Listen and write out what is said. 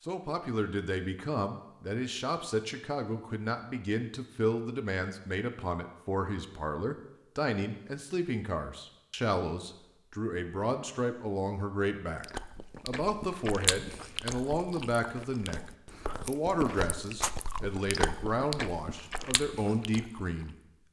So popular did they become that his shops at Chicago could not begin to fill the demands made upon it for his parlor, dining, and sleeping cars. Shallows drew a broad stripe along her great back, about the forehead, and along the back of the neck. The water grasses had laid a ground wash of their own deep green.